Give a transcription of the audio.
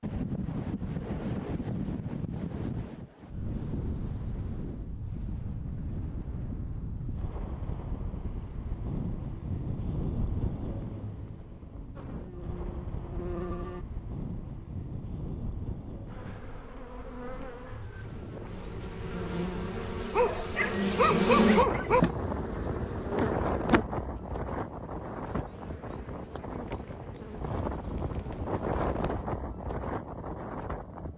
(no speech)